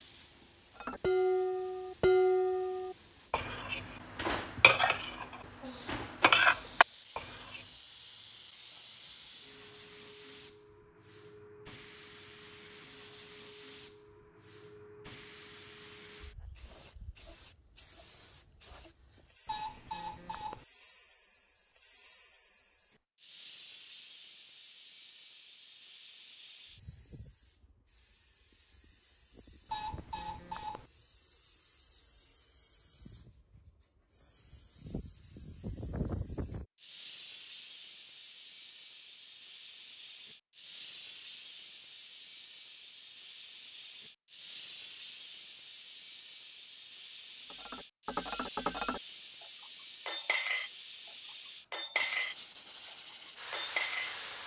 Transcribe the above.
(no speech)